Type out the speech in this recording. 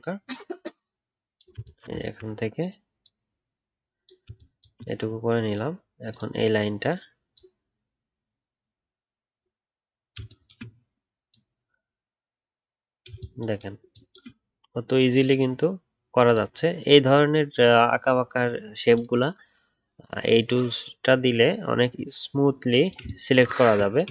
এখান থেকে এটুকু করে নিলাম। এখন এই লাইনটা দেখেন কত ইজিলি কিন্তু করা যাচ্ছে। এই ধরনের আঁকা বাঁকার শেপগুলা এই টুলসটা দিলে অনেক স্মুথলি সিলেক্ট করা যাবে।